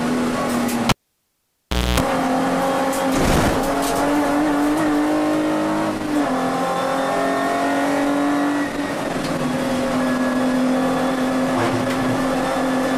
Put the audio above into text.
(no speech)